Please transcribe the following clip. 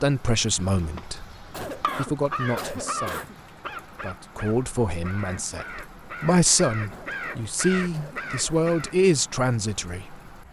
and precious moment. He forgot not his son, but called for him and said, "My son, you see, this world is transitory.